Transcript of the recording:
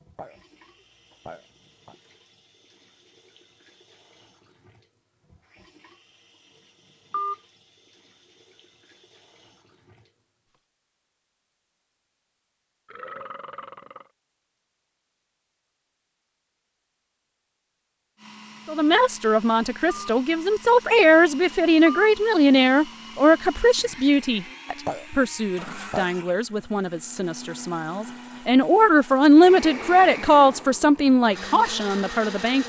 はい。はい。So the master of Monte Cristo gives himself airs befitting a great millionaire or a capricious beauty, pursued Danglars with one of his sinister smiles. An order for unlimited credit calls for something like caution on the part of the bank